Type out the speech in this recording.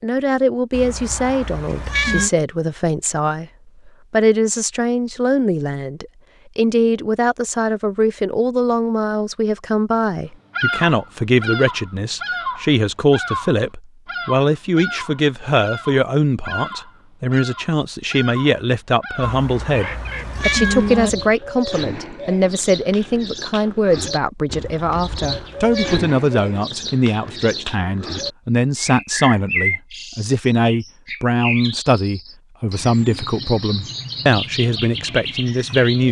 "No doubt it will be as you say, Donald," she said with a faint sigh. "But it is a strange, lonely land. Indeed, without the sight of a roof in all the long miles we have come by." "You cannot forgive the wretchedness she has caused to Philip. Well, if you each forgive her for your own part, there is a chance that she may yet lift up her humbled head." But she took it as a great compliment and never said anything but kind words about Bridget ever after. Toby put another doughnut in the outstretched hand and then sat silently, as if in a brown study over some difficult problem. Now she has been expecting this very news.